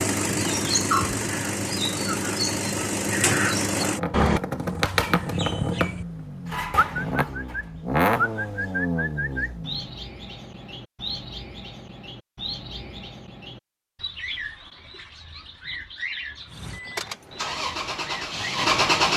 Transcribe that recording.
(no speech)